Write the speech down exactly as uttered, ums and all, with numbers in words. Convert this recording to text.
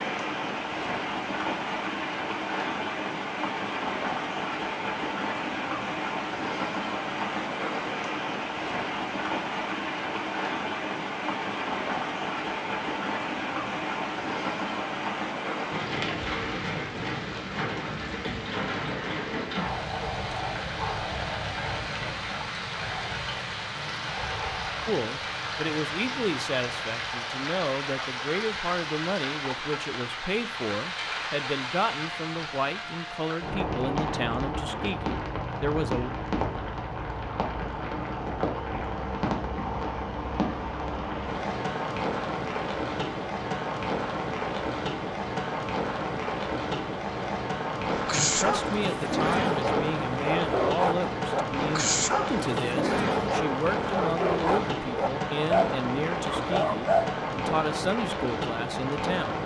But it was equally satisfactory to know that the greater part of the money with which it was paid for had been gotten from the white and colored people in the town of Tuskegee. There was a Trust me at the time as being a man of all others to be spoken to this. She worked among the local people in and near Tuskegee and taught a Sunday school class in the town.